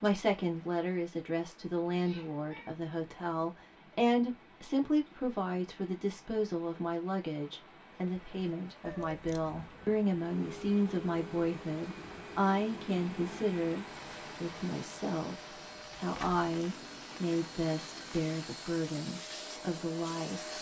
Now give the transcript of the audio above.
My second letter is addressed to the landlord of the hotel, and simply provides for the disposal of my luggage and the payment of my bill. During among the scenes of my boyhood, I can consider with myself how I may best bear the burden of the life